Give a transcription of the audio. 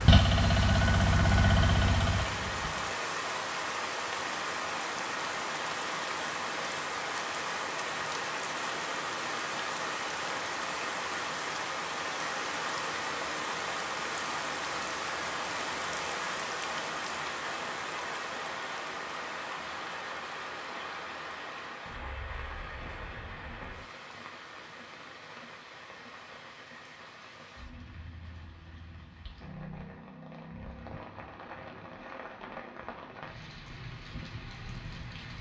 (no speech)